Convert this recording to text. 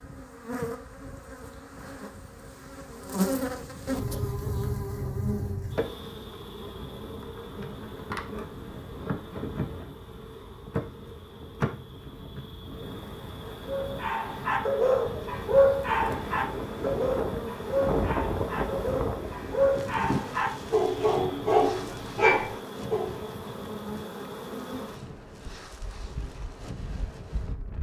(no speech)